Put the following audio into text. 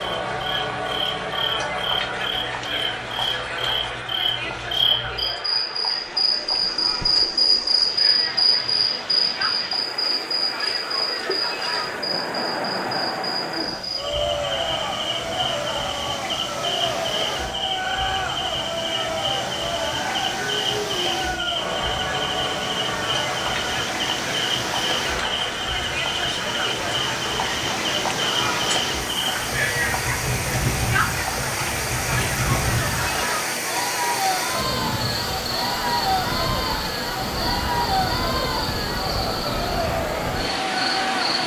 (no speech)